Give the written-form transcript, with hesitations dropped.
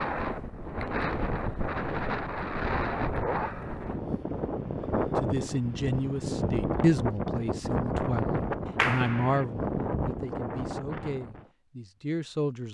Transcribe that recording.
To this ingenuous state, dismal place in the twilight, and I marvel that they can be so gay, these dear soldiers